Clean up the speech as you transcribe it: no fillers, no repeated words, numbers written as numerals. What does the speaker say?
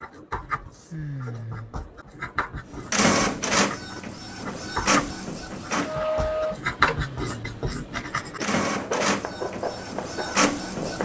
Hmm. Hmm.